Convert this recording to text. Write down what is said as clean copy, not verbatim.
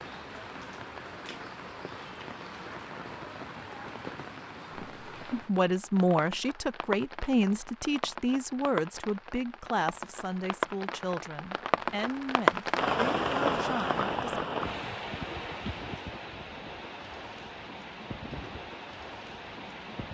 What is more, she took great pains to teach these words to a big class of Sunday school children, and went, rain or shine,